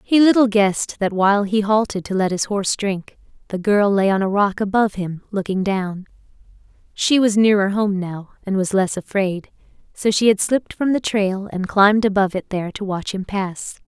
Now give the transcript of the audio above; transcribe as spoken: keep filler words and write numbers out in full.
He little guessed that while he halted to let his horse drink, the girl lay on a rock above him, looking down. She was nearer home now, and was less afraid, so she had slipped from the trail and climbed above it there to watch him pass.